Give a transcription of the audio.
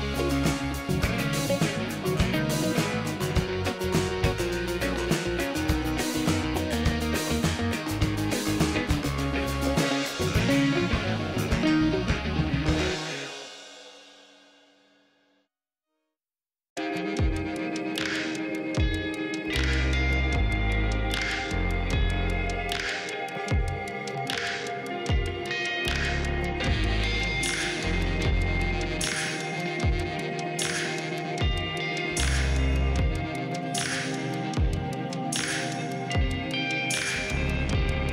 (no speech)